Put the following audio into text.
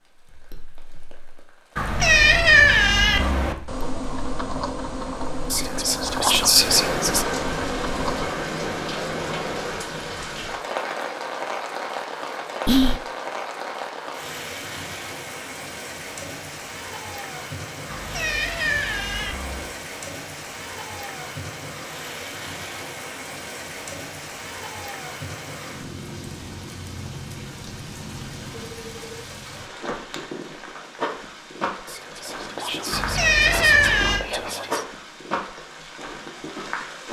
(no speech)